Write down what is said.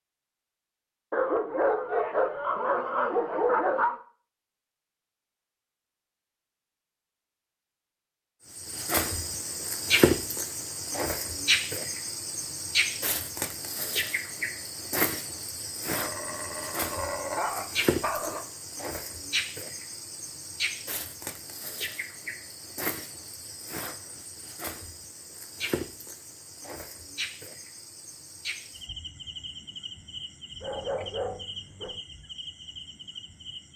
(no speech)